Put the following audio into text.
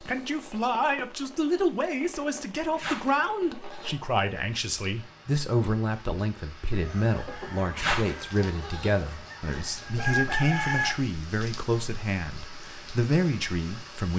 "Can't you fly up just a little way so as to get off the ground?" she cried anxiously. This overlapped a length of pitted metal, large plates riveted together. Because it came from a tree very close at hand, the very tree from